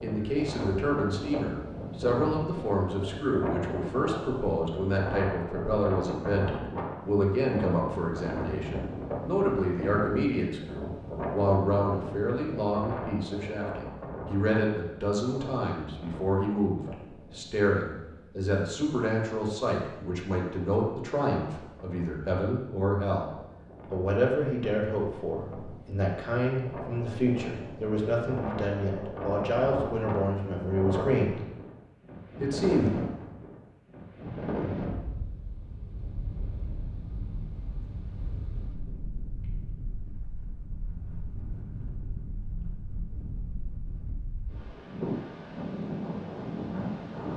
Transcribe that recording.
In the case of the turbine steamer, several of the forms of screw which were first proposed when that type of propeller was invented will again come up for examination, notably the Archimedean screw, wound round a fairly long piece of shafting. He read it a dozen times before he moved, staring as at a supernatural sight which might denote the triumph of either heaven or hell. But whatever he dared hope for, in that kind from the future, there was nothing to be done yet, while Giles Winterbourne's memory was green. It seemed